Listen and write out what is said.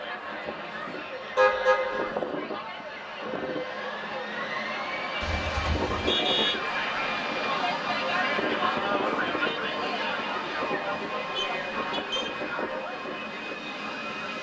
(no speech)